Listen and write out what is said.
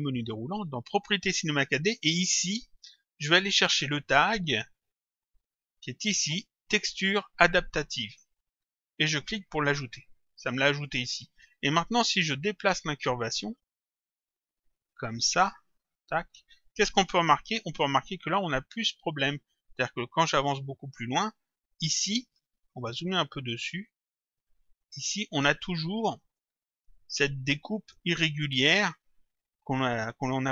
menu déroulant, dans propriétés Cinema 4D, et ici, je vais aller chercher le tag qui est ici, texture adaptative. Et je clique pour l'ajouter. Ça me l'a ajouté ici. Et maintenant, si je déplace l'incurvation, comme ça, tac, qu'est-ce qu'on peut remarquer? On peut remarquer que là, on a plus ce problème. C'est-à-dire que quand j'avance beaucoup plus loin, ici, on va zoomer un peu dessus, ici, on a toujours cette découpe irrégulière qu'on a